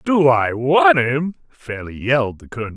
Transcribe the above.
Do I want him? fairly yelled the Colonel.